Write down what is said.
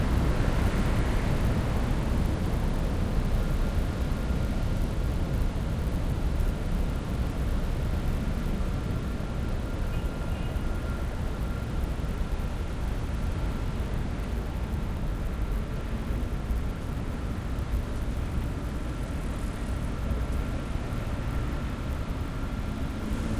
(no speech)